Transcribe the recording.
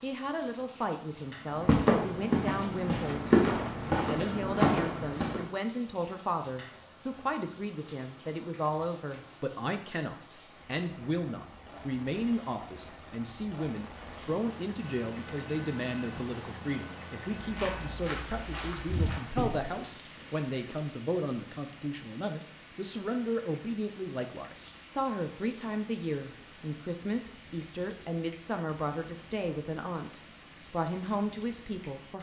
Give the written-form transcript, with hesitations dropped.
He had a little fight with himself as he went down Wimpole Street. Then he hailed a hansom and went and told her father, who quite agreed with him that it was all over. But I cannot, and will not, remain in office and see women thrown into jail because they demand their political freedom. If we keep up this sort of practices, we will compel the House, when they come to vote on the constitutional amendment, to surrender obediently likewise. Saw her 3 times a year, when Christmas, Easter, and Midsummer brought her to stay with an aunt, brought him home to his people for